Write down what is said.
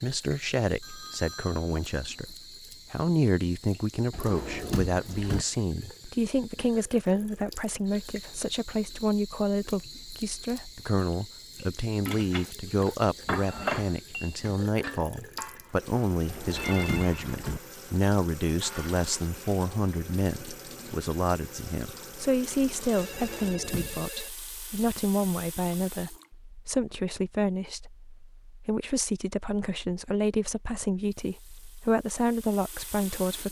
"Mr. Shattuck," said Colonel Winchester, "how near do you think we can approach without being seen?" "Do you think the king has given, without pressing motive, such a place to one you call a little Gloucester?" The colonel obtained leave to go up the Rappahannock until nightfall, but only his own regiment, now reduced to less than 400 men, was allotted to him. "So you see, still, everything is to be bought, if not in one way by another, sumptuously furnished, in which was seated upon cushions a lady of surpassing beauty, who at the sound of the lock sprang towards the